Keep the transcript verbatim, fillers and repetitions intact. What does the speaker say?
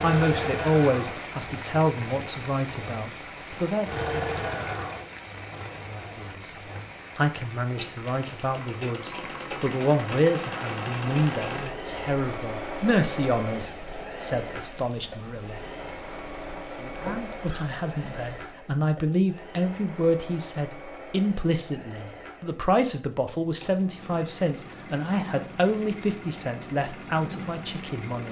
I mostly always have to tell them what to write about, but that isn't I can manage to write about the woods, but the one we're to handle Monday is terrible. Mercy on us, said astonished Marilla. But I hadn't then, and I believed every word he said implicitly. The price of the bottle was seventy-five cents, and I had only fifty cents left out of my chicken money.